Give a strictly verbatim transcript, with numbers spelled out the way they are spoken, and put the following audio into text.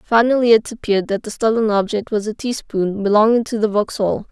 Finally, it appeared that the stolen object was a teaspoon belonging to the Vauxhall,